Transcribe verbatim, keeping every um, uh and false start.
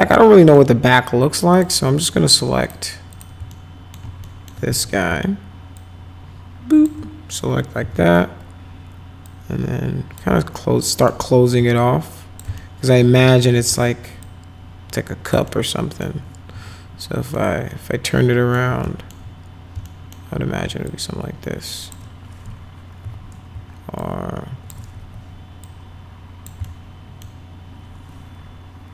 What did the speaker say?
I don't really know what the back looks like, so I'm just going to select this guy. Boop. Select like that. And then kind of close, start closing it off. Because I imagine it's like, it's like a cup or something. So if I, if I turned it around, I'd imagine it would be something like this. Or...